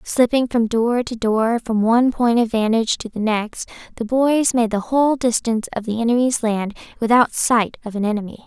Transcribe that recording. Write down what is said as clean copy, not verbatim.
Slipping from door to door, from one point of vantage to the next, the boys made the whole distance of the enemy's land without sight of an enemy.